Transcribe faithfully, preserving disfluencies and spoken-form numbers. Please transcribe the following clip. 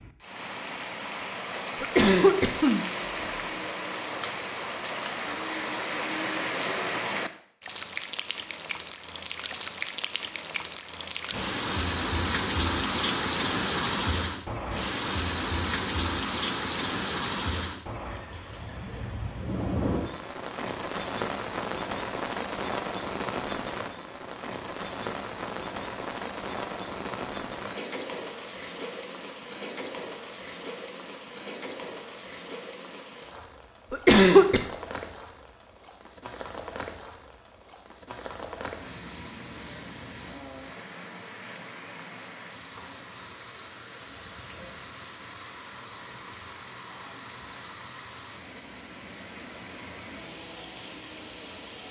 (no speech)